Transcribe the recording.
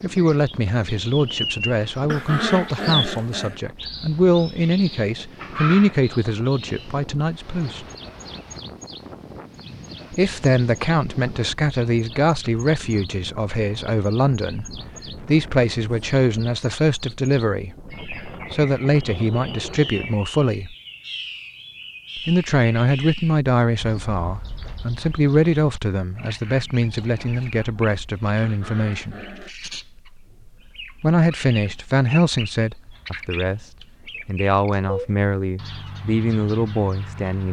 If you will let me have his lordship's address, I will consult the house on the subject, and will, in any case, communicate with his lordship by tonight's post. If then the Count meant to scatter these ghastly refuges of his over London, these places were chosen as the first of delivery, so that later he might distribute more fully. In the train I had written my diary so far, and simply read it off to them as the best means of letting them get abreast of my own information. When I had finished, Van Helsing said, "After the rest," and they all went off merrily, leaving the little boy standing